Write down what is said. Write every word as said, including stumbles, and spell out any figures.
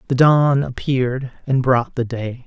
The dawn appeared and brought the day.